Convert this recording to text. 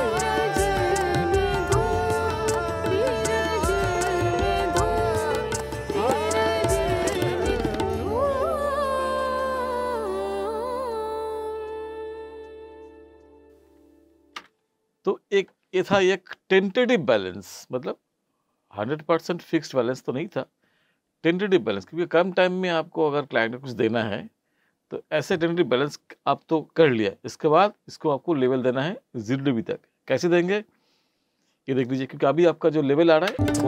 तो एक ये था एक टेंटेटिव बैलेंस, मतलब 100% फिक्स्ड बैलेंस तो नहीं था, टेंटेटिव बैलेंस, क्योंकि कम टाइम में आपको अगर क्लाइंट को कुछ देना है तो ऐसे टेंटेटिव बैलेंस आप तो कर लिया, इसके बाद इसको आपको लेवल देना है 0 dB तक। कैसे देंगे ये देख लीजिए, क्योंकि अभी आपका जो लेवल आ रहा है